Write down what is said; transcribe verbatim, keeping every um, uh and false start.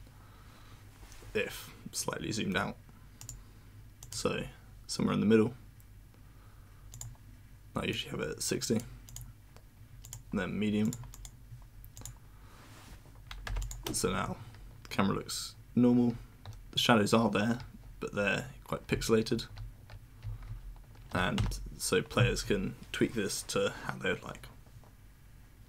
If slightly zoomed out. So somewhere in the middle. I usually have it at sixty. And then medium. So now the camera looks normal. The shadows are there, but they're quite pixelated. And so players can tweak this to how they would like.